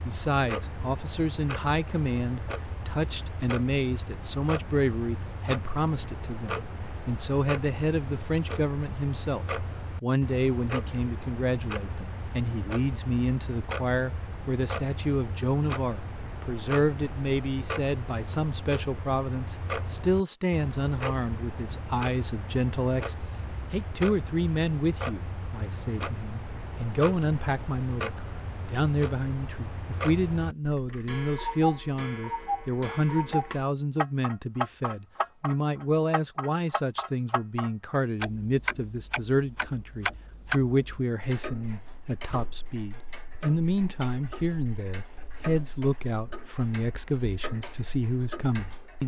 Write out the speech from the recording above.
Besides, officers in high command, touched and amazed at so much bravery, had promised it to them, and so had the head of the French government himself, one day when he came to congratulate them. And he leads me into the choir where the statue of Joan of Arc, preserved it may be said by some special providence, still stands unharmed with its eyes of gentle ecstasy. "Take 2 or 3 men with you," I say to him, "and go and unpack my motor car, down there behind the tree." If we did not know that in those fields yonder there were hundreds of thousands of men to be fed, we might well ask why such things were being carted in the midst of this deserted country through which we are hastening at top speed. In the meantime, here and there, heads look out from the excavations to see who is coming.